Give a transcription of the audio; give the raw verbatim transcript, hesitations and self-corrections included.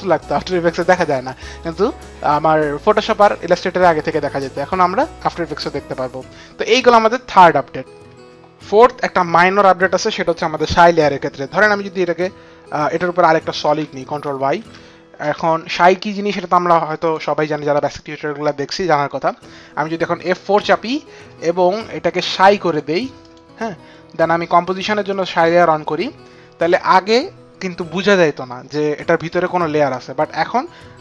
লাগতো, আফটার ইফেক্টসে দেখা যায় না, কিন্তু আমার ফটোশপ আর ইলাস্ট্রেটরে আগে থেকে দেখা যেত, এখন আমরা আফটার ইফেক্টসে দেখতে পারবো। তো এইগুলো আমাদের থার্ড আপডেট। ফোর্থ একটা মাইনর আপডেট আছে, সেটা হচ্ছে আমাদের শাই লেয়ারের ক্ষেত্রে। ধরেন আমি যদি এটাকে এটার উপর আরেকটা সলিড নিই, কন্ট্রোল ওয়াই, এখন শাই কি জিনিস সেটা তো আমরা হয়তো সবাই জানি যারা বেসিক টিউটোরিয়ালগুলো দেখছি, জানার কথা। আমি যদি এখন এফ ফোর চাপি এবং এটাকে শাই করে দেই, হ্যাঁ, দেন আমি কম্পোজিশনের জন্য শাই লেয়ার অন করি, তাহলে আগে কিন্তু বোঝা যাইতো না যে এটার ভিতরে কোনো লেয়ার আছে, বাট এখন